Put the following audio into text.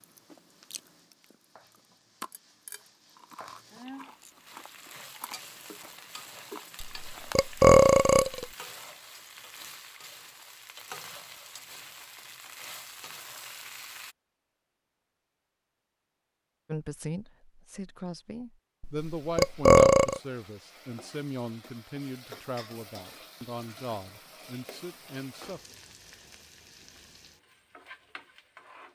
Been said Crosby. Then the wife went out to service, and Simeon continued to travel about, and on God, and sit and suffer.